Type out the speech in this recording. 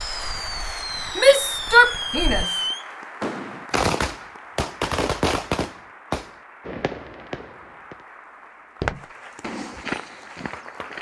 Mr. Penis!